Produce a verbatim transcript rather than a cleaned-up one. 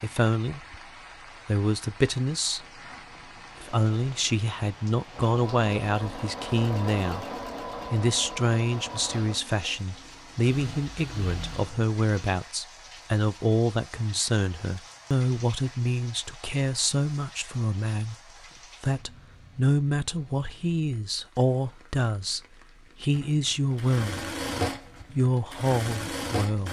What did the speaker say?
If only there was the bitterness, if only she had not gone away out of his ken now, in this strange, mysterious fashion, leaving him ignorant of her whereabouts, and of all that concerned her. Know what it means to care so much for a man, that, no matter what he is or does, he is your world, your whole world.